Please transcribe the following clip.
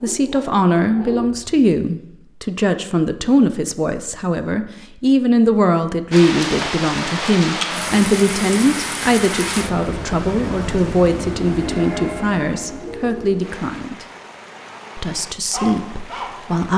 The seat of honor belongs to you. To judge from the tone of his voice, however, even in the world it really did belong to him, and the lieutenant, either to keep out of trouble or to avoid sitting between two friars, curtly declined. "Just to sleep, while